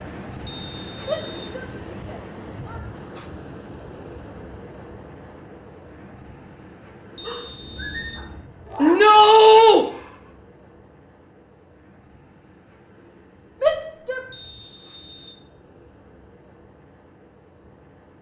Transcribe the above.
No!